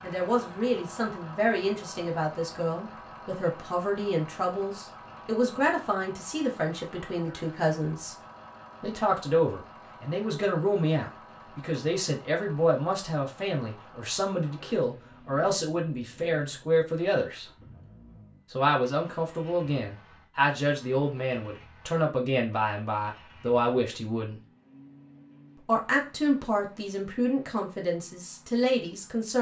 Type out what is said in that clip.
And there was really something very interesting about this girl, with her poverty and troubles. It was gratifying to see the friendship between the two cousins. They talked it over, and they was going to rule me out, because they said every boy must have a family or somebody to kill, or else it wouldn't be fair and square for the others. So I was uncomfortable again. I judged the old man would turn up again by and by, though I wished he wouldn't. Are apt to impart these imprudent confidences to ladies concerned